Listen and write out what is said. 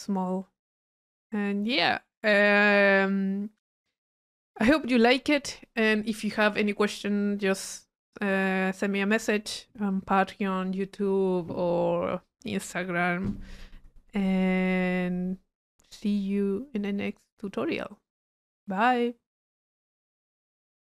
small. And yeah, I hope you like it. And if you have any question, just send me a message on Patreon, YouTube, or Instagram. And see you in the next tutorial. Bye.